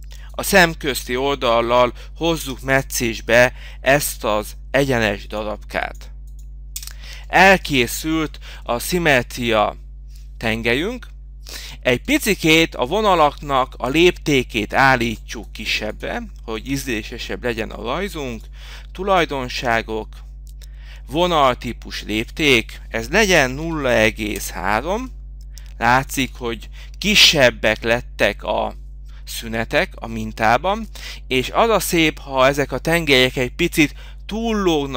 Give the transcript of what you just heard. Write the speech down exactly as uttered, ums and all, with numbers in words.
A szemközti oldallal hozzuk metszésbe ezt az egyenes darabkát. Elkészült a szimmetria tengelyünk. Egy picikét a vonalaknak a léptékét állítsuk kisebbre, hogy ízlésesebb legyen a rajzunk. Tulajdonságok, vonaltípus lépték, ez legyen nulla egész három. Látszik, hogy kisebbek lettek a szünetek a mintában, és az a szép, ha ezek a tengelyek egy picit túllógnak